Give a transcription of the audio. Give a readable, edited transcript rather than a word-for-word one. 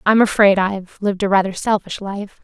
I'm afraid I've lived a rather selfish life.